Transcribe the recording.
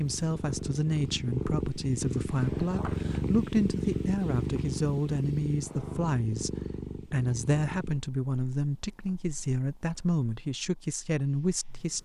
himself as to the nature and properties of the fireplug, looked into the air after his old enemies, the flies, and as there happened to be one of them tickling his ear at that moment, he shook his head and whisked his